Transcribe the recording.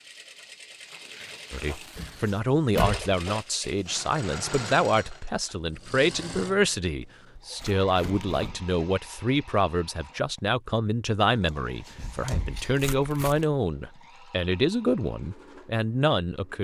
For not only art thou not sage silence, but thou art pestilent prate and perversity. Still, I would like to know what 3 proverbs have just now come into thy memory, for I have been turning over mine own. And it is a good one, and none occur